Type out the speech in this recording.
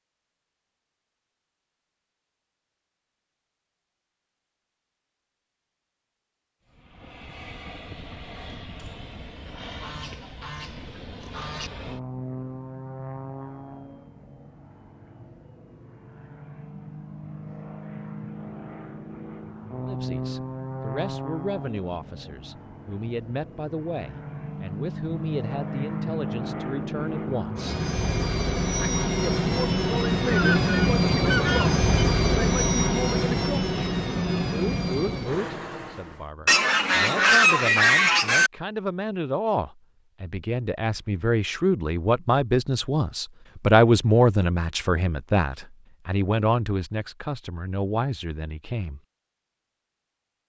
Ellipses. The rest were revenue officers, whom he had met by the way, and with whom he had had the intelligence to return at once. Hoot, said the barber. Not kind of a man at all, and began to ask me very shrewdly what my business was. But I was more than a match for him at that, and he went on to his next customer no wiser than he came.